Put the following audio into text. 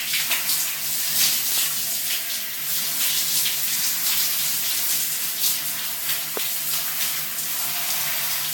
(no speech)